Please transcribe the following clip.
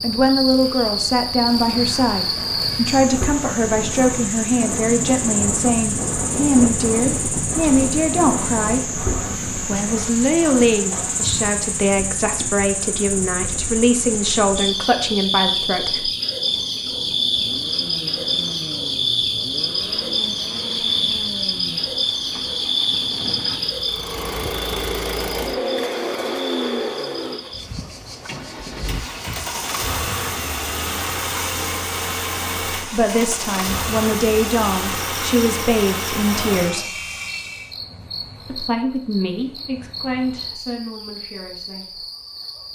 And when the little girl sat down by her side and tried to comfort her by stroking her hand very gently and saying, Mammy dear, don't cry. Where was Lily? shouted the exasperated young knight, releasing the shoulder and clutching him by the throat. But this time, when the day dawned, she was bathed in tears. "Play with me?" exclaimed Sir Norman furiously.